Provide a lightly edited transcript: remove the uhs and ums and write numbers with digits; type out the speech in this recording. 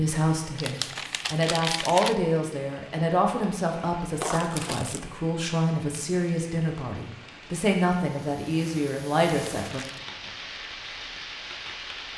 his house to him, and had asked all the Dales there, and had offered himself up as a sacrifice at the cruel shrine of a serious dinner party, to say nothing of that easier and lighter sacrament